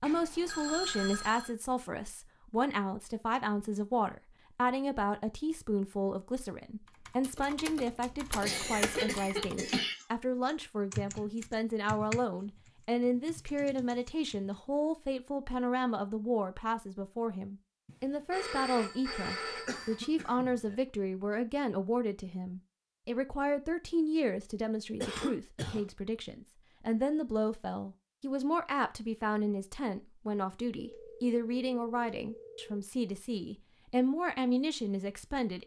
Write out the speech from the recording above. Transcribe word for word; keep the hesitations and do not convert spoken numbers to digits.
A most useful lotion is acid sulfurous, one ounce to five ounces of water, adding about a teaspoonful of glycerin, and sponging the affected parts twice or thrice daily. After lunch, for example, he spends an hour alone, and in this period of meditation, the whole fateful panorama of the war passes before him. In the first battle of Ypres, the chief honors of victory were again awarded to him. It required thirteen years to demonstrate the truth of Haig's predictions, and then the blow fell. He was more apt to be found in his tent when off duty, either reading or riding from sea to sea, and more ammunition is expended